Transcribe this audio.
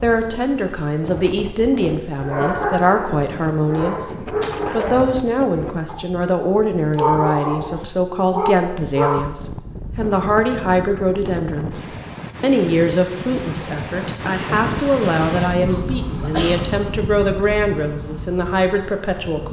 There are tender kinds of the East Indian families that are quite harmonious, but those now in question are the ordinary varieties of so-called Ghent azaleas and the hardy hybrid rhododendrons. Many years of fruitless effort, I have to allow that I am beaten in the attempt to grow the grand roses in the hybrid perpetual